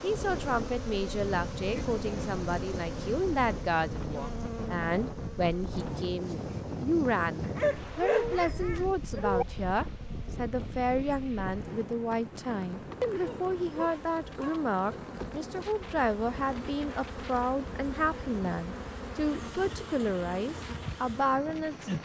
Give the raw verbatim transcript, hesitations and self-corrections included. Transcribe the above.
He saw Trumpet Major Loveday courting somebody like you in that garden walk, and when he came, you ran. Very pleasant roads about here, said the fair young man with the white tie. Even before he heard that remark, Mister Hoopdriver had been a proud and happy man. To particularize, a baronet's